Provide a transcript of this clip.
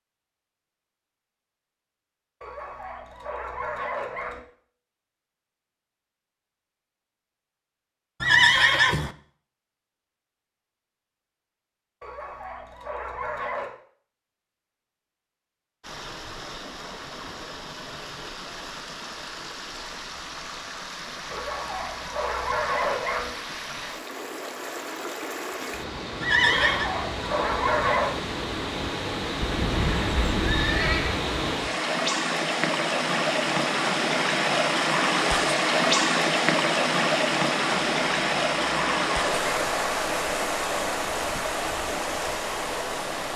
(no speech)